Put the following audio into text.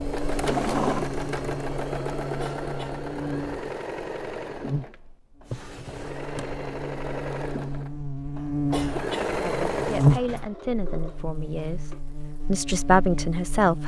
Yet paler and thinner than in former years, Mistress Babington herself